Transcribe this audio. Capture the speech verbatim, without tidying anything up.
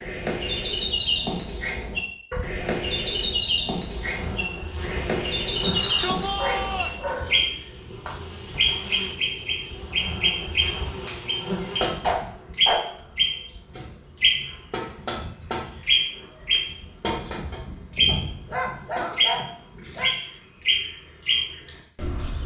Two more!